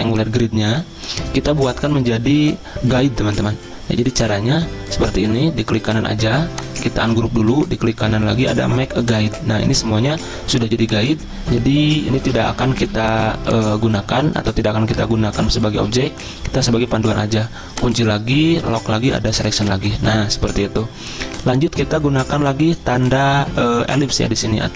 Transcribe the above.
rectangular gridnya kita buatkan menjadi guide teman-teman. Ya, jadi caranya seperti ini, diklik kanan aja, kita ungroup dulu, diklik kanan lagi ada make a guide. Nah ini semuanya sudah jadi guide, jadi ini tidak akan kita gunakan atau tidak akan kita gunakan sebagai objek, kita sebagai panduan aja. Kunci lagi, lock lagi, ada selection lagi. Nah seperti itu. Lanjut kita gunakan lagi tanda ellipse ya di sini.